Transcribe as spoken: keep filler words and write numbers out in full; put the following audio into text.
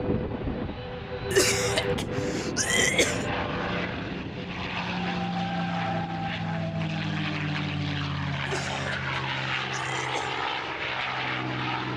(no speech)